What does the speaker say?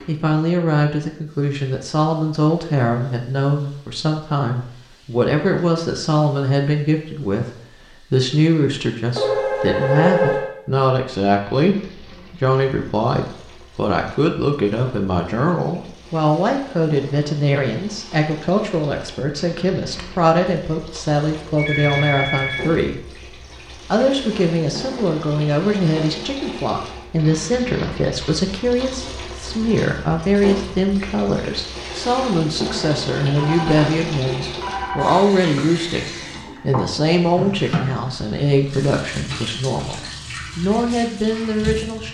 he finally arrived at the conclusion that Solomon's old harem had known for some time whatever it was that Solomon had been gifted with. This new rooster just didn't have it. Not exactly, Johnny replied, but I could look it up in my journal. While white-coated veterinarians, agricultural experts, and chemists prodded and poked Sally's Cloverdale Marathon 3, others were giving a similar going over to Hetty's chicken flock. In the center of this was a curious smear of various dim colors. Solomon's successor and a new bevy of hens were already roosting in the same old chicken house, and egg production was normal. Nor had been the original